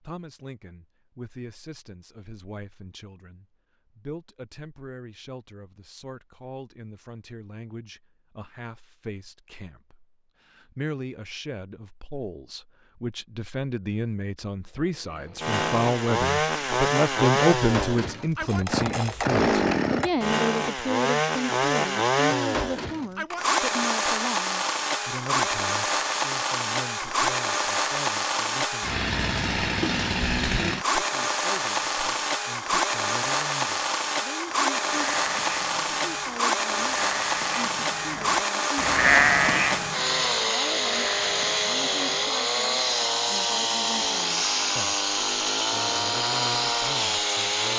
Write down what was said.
Thomas Lincoln, with the assistance of his wife and children, built a temporary shelter of the sort called in the frontier language a half-faced camp, merely a shed of poles, which defended the inmates on 3 sides from foul weather, but left them open to its inclemency and fate. Again, there was a period of tranquility, similar to the former, but more prolonged. At another time, some men preparing for silence for listening.